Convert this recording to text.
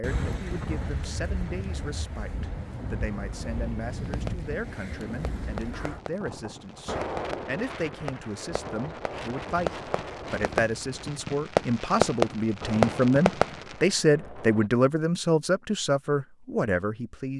that he would give them 7 days' respite, that they might send ambassadors to their countrymen and entreat their assistance. And if they came to assist them, they would fight. But if that assistance were impossible to be obtained from them, they said they would deliver themselves up to suffer whatever he pleased.